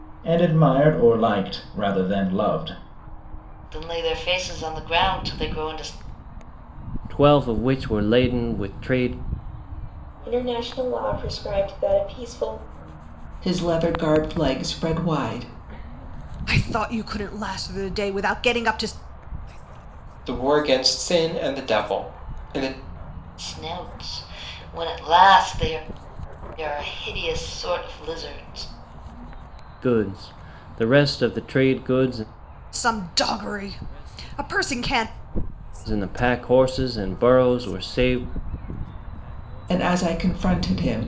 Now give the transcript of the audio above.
And admired or liked rather than loved. Then lay their faces on the ground till they grow into 12 of which were laden with trade. International law prescribed that a peaceful... His leather-garbed legs spread wide. I thought you couldn't last through the day without getting up to... The war against sin and the devil. And it... Snouts. When at last they are a hideous sort of lizards. Goods. The rest of the trade goods... Some doggery. A person can't... And the pack horses and burros were saved. And as I confronted him,